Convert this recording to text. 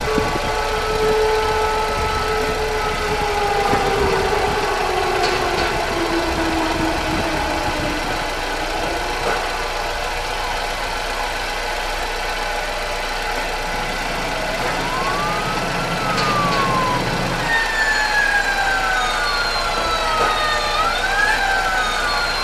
(no speech)